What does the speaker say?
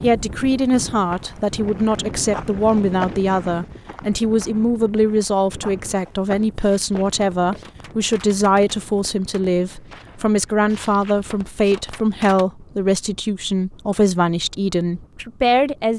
He had decreed in his heart that he would not accept the one without the other, and he was immovably resolved to exact of any person whatever who should desire to force him to live, from his grandfather, from fate, from hell, the restitution of his vanished Eden. Prepared as